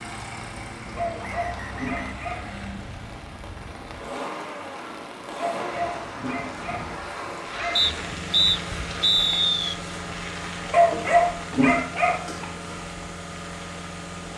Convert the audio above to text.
(no speech)